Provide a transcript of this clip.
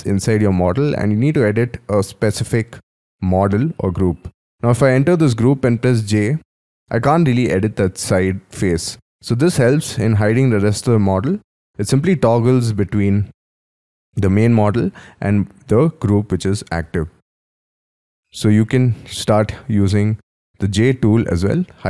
inside your model, and you need to edit a specific model or group. Now if I enter this group and press J, I can't really edit that side face. So this helps in hiding the rest of the model. It simply toggles between the main model and the group which is active. So you can start using the J tool as well.